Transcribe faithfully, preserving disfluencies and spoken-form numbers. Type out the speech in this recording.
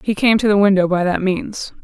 He came to the window by that means.